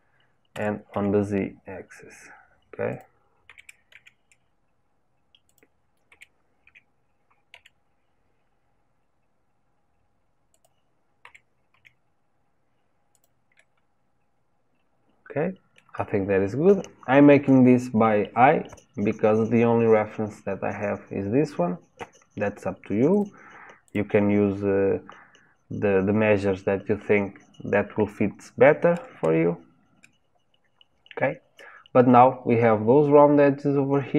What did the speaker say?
and on the z-axis. Okay. Okay, I think that is good. I'm making this by eye because the only reference that I have is this one. That's up to you. You can use the measures that you think that will fit better for you. Okay, but now we have those round edges over here.